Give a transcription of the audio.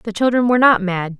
The children were not mad,